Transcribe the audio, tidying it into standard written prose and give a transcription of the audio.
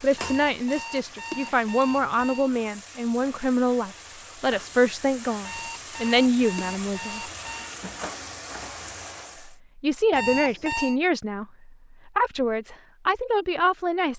But if tonight in this district you find one more honorable man and one criminal less, let us first thank God, and then you, mademoiselle. You see I've been married 15 years now. Afterwards, I think it would be awfully nice